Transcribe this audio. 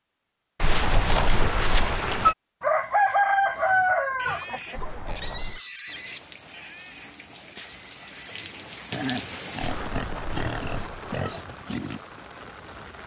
(no speech)